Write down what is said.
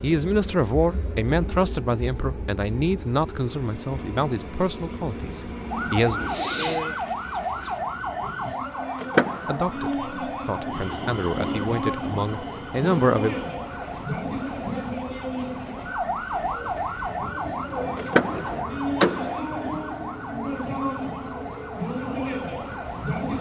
He is Minister of War, a man trusted by the Emperor, and I need not concern myself about his personal qualities. He has adopted, thought Prince Andrew as he waited among a number of